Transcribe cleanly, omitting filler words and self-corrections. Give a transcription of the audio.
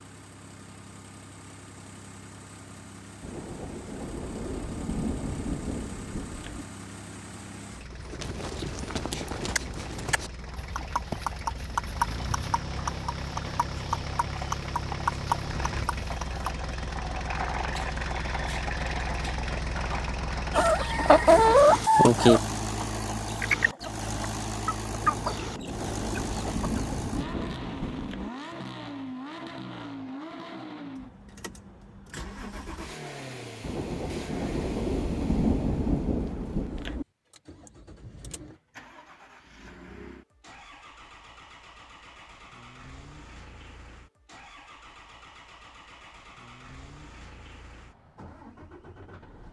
Okay.